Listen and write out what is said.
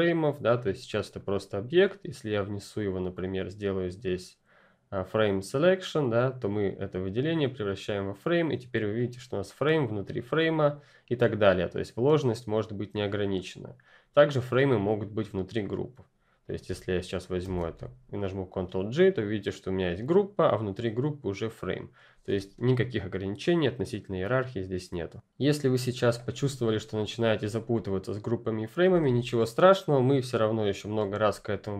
фреймов, да, то есть сейчас это просто объект. Если я внесу его, например, сделаю здесь frame selection, да, то мы это выделение превращаем во фрейм, и теперь вы видите, что у нас фрейм внутри фрейма и так далее. То есть вложенность может быть неограничена. Также фреймы могут быть внутри групп. То есть если я сейчас возьму это и нажму Ctrl-G, то видите, что у меня есть группа, а внутри группы уже фрейм. То есть никаких ограничений относительно иерархии здесь нету. Если вы сейчас почувствовали, что начинаете запутываться с группами и фреймами, ничего страшного, мы все равно еще много раз к этому